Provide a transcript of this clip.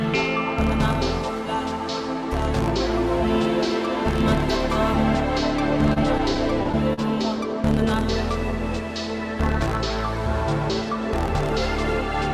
(no speech)